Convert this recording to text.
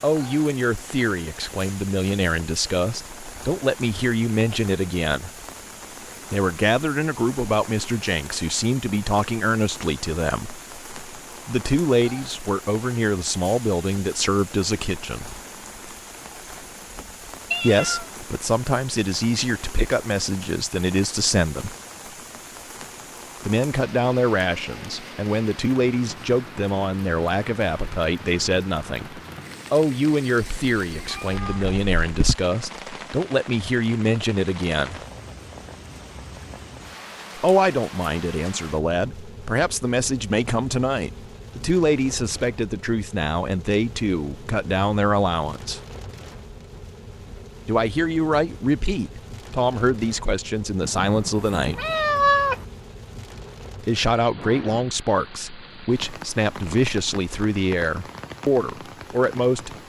"Oh, you and your theory," exclaimed the millionaire in disgust. "Don't let me hear you mention it again." They were gathered in a group about Mr. Jenks, who seemed to be talking earnestly to them. The two ladies were over near the small building that served as a kitchen. "Yes, but sometimes it is easier to pick up messages than it is to send them." The men cut down their rations, and when the two ladies joked them on their lack of appetite, they said nothing. "Oh, you and your theory," exclaimed the millionaire in disgust. "Don't let me hear you mention it again." "Oh, I don't mind it," answered the lad. "Perhaps the message may come tonight." The two ladies suspected the truth now, and they, too, cut down their allowance. "Do I hear you right? Repeat." Tom heard these questions in the silence of the night. It shot out great long sparks, which snapped viciously through the air. "Order, or at most